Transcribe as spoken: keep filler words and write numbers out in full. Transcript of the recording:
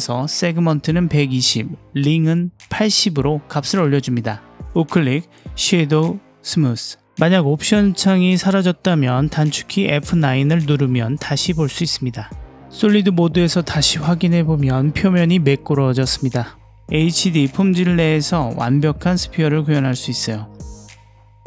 그래서 세그먼트는 백이십, 링은 팔십으로 값을 올려줍니다. 우클릭, 섀도우, 스무스. 만약 옵션 창이 사라졌다면 단축키 에프 나인을 누르면 다시 볼 수 있습니다. 솔리드 모드에서 다시 확인해보면 표면이 매끄러워졌습니다. 에이치디 품질 내에서 완벽한 스피어를 구현할 수 있어요.